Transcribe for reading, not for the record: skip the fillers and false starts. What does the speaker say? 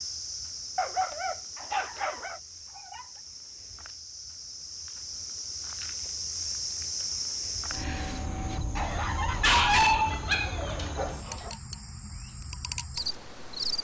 (no speech)